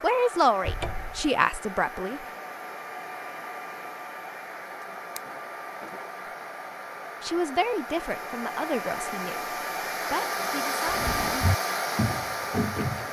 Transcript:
"Where's Laurie?" she asked abruptly. She was very different from the other girls he knew, but he decided